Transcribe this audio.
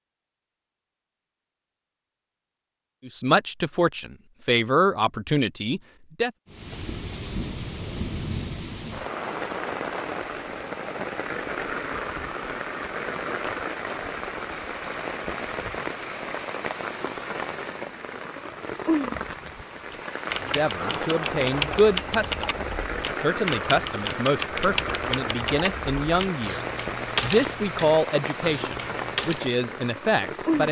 Use much to fortune, favor, opportunity, death. Endeavor to obtain good customs. Certainly custom is most perfect when it beginneth in young years. This we call education, which is, in effect, but